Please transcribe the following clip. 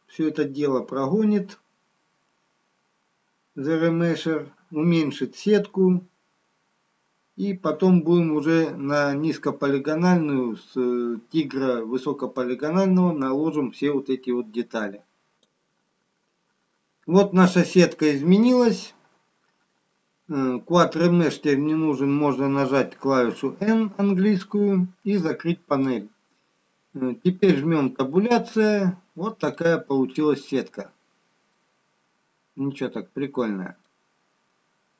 все это дело прогонит. ZRemesher, уменьшит сетку. И потом будем уже на низкополигональную с тигра высокополигонального наложим все вот эти вот детали. Вот наша сетка изменилась. Quad Remesh теперь не нужен, можно нажать клавишу N английскую и закрыть панель. Теперь жмем табуляция. Вот такая получилась сетка. Ничего так, прикольная.